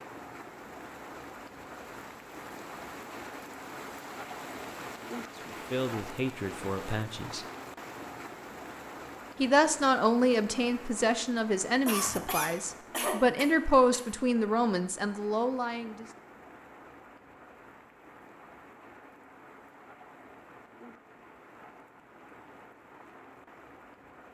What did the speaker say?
Filled with hatred for Apaches. He thus not only obtained possession of his enemy's supplies, but interposed between the Romans and the low-lying